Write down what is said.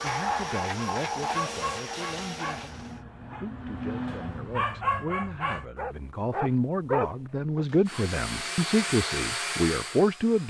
Today, West Jets and their orcs were in the habit of engulfing more grog than was good for them. In secrecy, we are forced to admit